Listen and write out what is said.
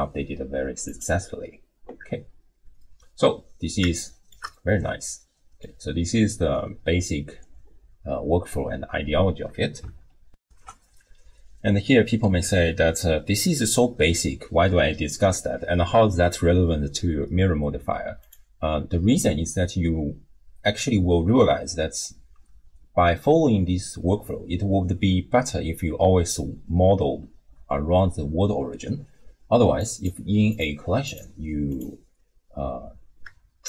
updated very successfully. Okay, so this is very nice. Okay, so this is the basic workflow and ideology of it. And here people may say that this is so basic, why do I discuss that? And how is that relevant to mirror modifier? The reason is that you actually will realize that by following this workflow, it would be better if you always model around the word origin. Otherwise, if in a collection you